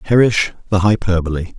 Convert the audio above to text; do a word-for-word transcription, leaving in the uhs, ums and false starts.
Hirish the Hyperbole.